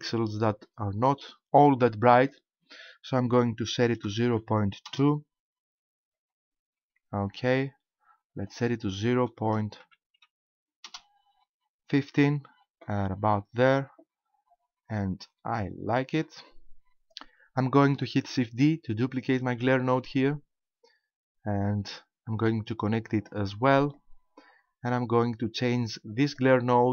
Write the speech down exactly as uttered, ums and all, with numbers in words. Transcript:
pixels that are not all that bright, so I'm going to set it to zero point two. Okay, let's set it to zero point one five, and about there, and I like it. I'm going to hit Shift D to duplicate my glare node here, and I'm going to connect it as well, and I'm going to change this glare node